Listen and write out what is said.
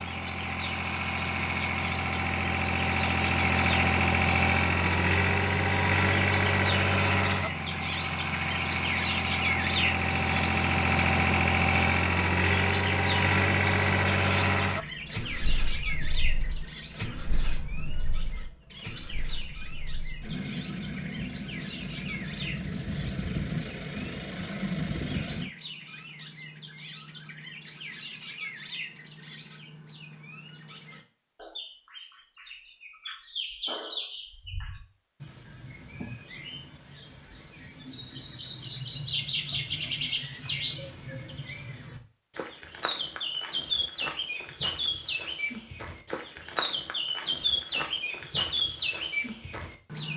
(no speech)